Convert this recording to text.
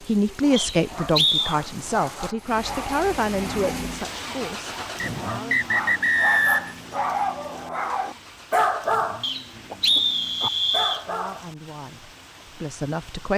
He neatly escaped the donkey cart himself, but he crashed the caravan into it with such force. Far and wide, bliss enough to quench